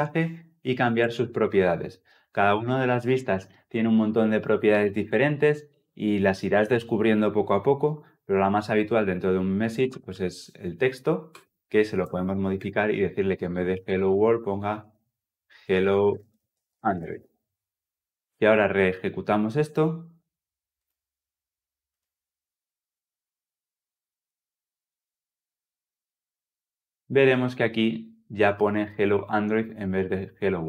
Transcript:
y cambiar sus propiedades. Cada una de las vistas tiene un montón de propiedades diferentes y las irás descubriendo poco a poco, pero la más habitual dentro de un message pues es el texto, que se lo podemos modificar y decirle que en vez de Hello World ponga Hello Android. Y ahora reejecutamos esto. Veremos que aquí ya pone Hello Android en vez de Hello World.